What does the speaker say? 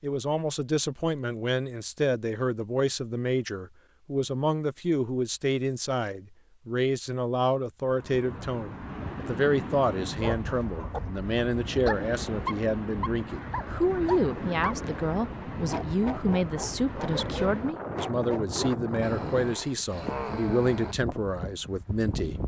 It was almost a disappointment when, instead, they heard the voice of the major, who was among the few who had stayed inside, raised in a loud, authoritative tone. At the very thought, his hand trembled, and the man in the chair asked him if he hadn't been drinking. "Who are you?" he asked the girl. "Was it you who made the soup that has cured me?" His mother would see the matter quite as he saw it, and be willing to temporize with Minty.